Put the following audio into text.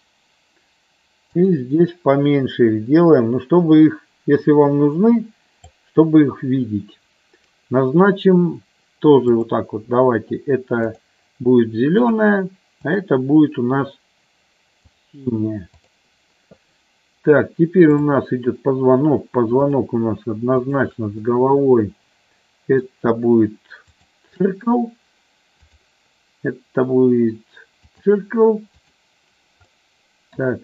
И здесь поменьше их делаем, но чтобы их, если вам нужны, чтобы их видеть. Назначим тоже вот так вот. Давайте, это будет зеленое, а это будет у нас синее. Так, теперь у нас идет позвонок. Позвонок у нас однозначно с головой. Это будет циркл. Это будет циркл. Так,